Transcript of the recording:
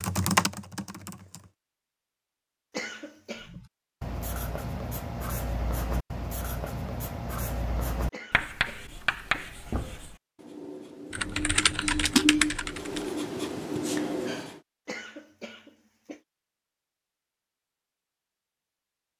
(no speech)